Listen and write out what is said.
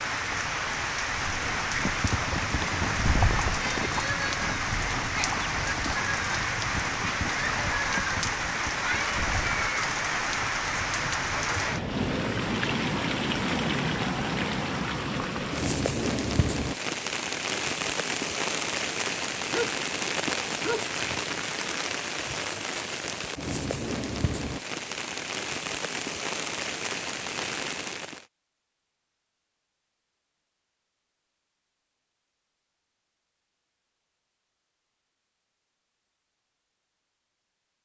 (no speech)